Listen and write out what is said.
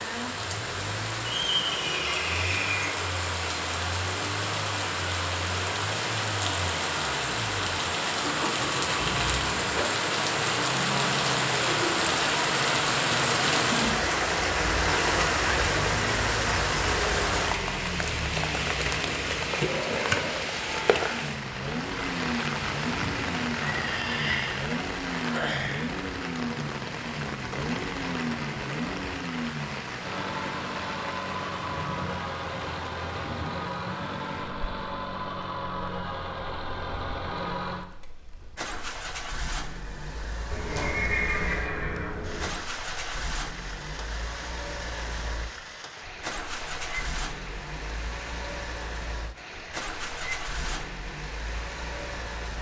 (no speech)